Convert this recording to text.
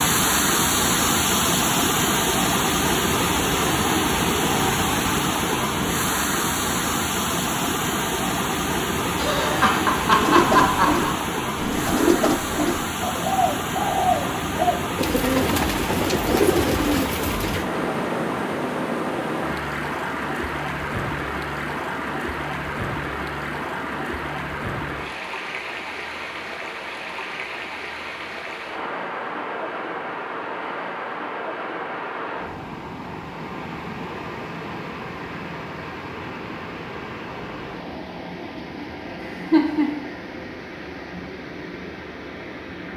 (no speech)